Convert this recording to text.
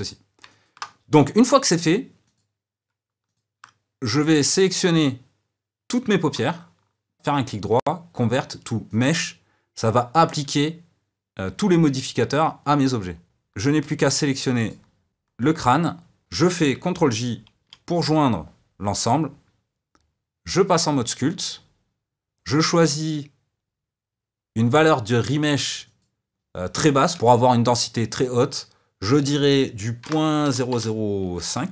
ceci. Donc, une fois que c'est fait, je vais sélectionner toutes mes paupières, faire un clic droit, Convert to Mesh. Ça va appliquer tous les modificateurs à mes objets. Je n'ai plus qu'à sélectionner le crâne. Je fais CTRL-J pour joindre l'ensemble. Je passe en mode sculpt. Je choisis une valeur de remesh très basse pour avoir une densité très haute. Je dirais du 0.005.